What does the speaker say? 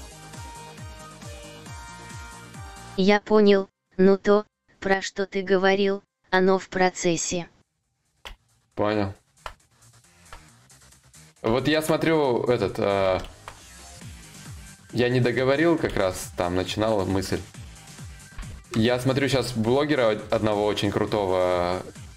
Я понял, ну то, про что ты говорил, оно в процессе. Понял. Вот я смотрю, я не договорил, как раз там начинал мысль. Я смотрю сейчас блогера одного очень крутого,